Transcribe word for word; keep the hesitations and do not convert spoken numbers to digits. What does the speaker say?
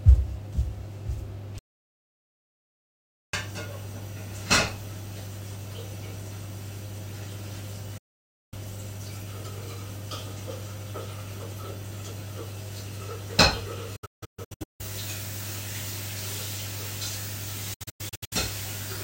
(no speech)